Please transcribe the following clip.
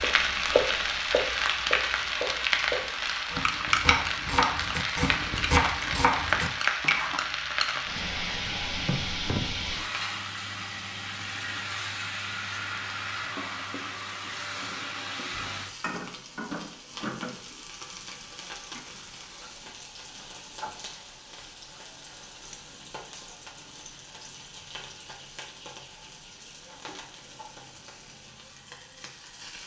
(no speech)